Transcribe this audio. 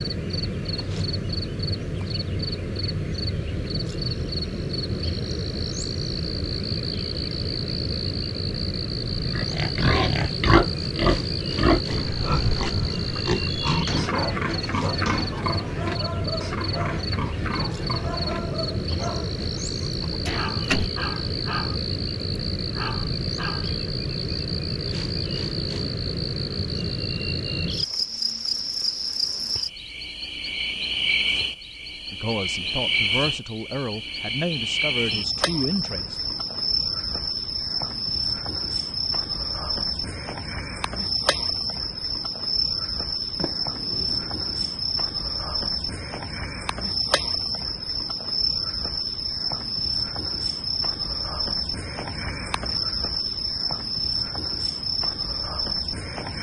Because he thought the versatile Earl had now discovered his true interest.